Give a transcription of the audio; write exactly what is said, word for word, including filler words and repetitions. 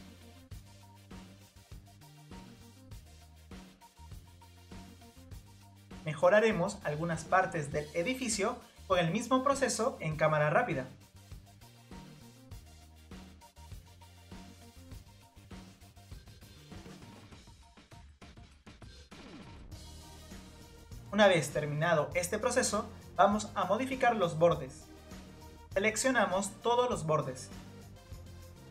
Mejoraremos algunas partes del edificio con el mismo proceso en cámara rápida. Una vez terminado este proceso, vamos a modificar los bordes. Seleccionamos todos los bordes.